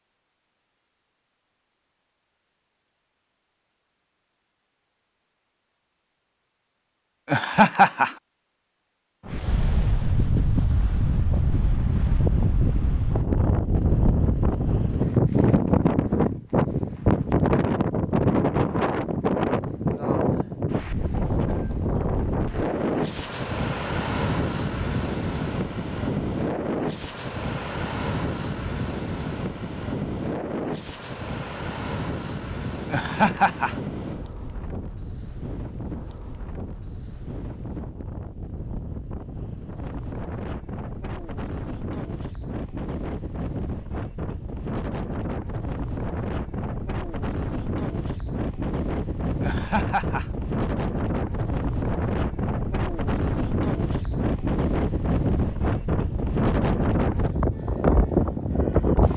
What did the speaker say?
No.